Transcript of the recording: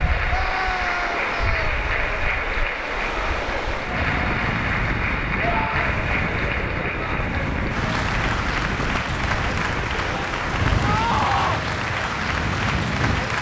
(no speech)